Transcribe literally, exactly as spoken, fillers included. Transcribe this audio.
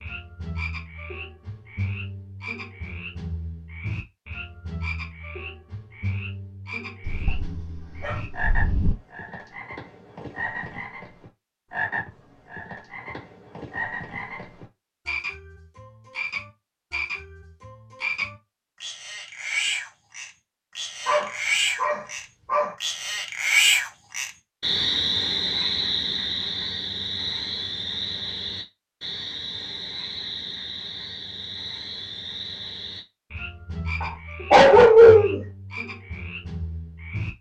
(no speech)